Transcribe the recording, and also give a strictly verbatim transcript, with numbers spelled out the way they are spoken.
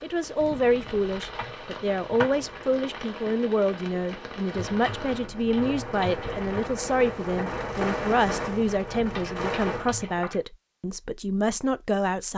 It was all very foolish, but there are always foolish people in the world, you know, and it is much better to be amused by it and a little sorry for them than for us to lose our tempers and become cross about it. But you must not go outside.